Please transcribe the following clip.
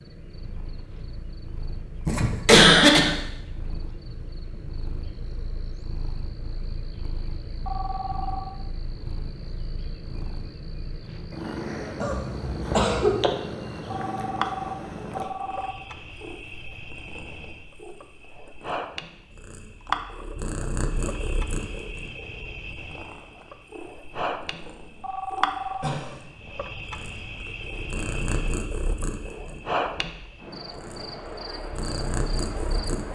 (no speech)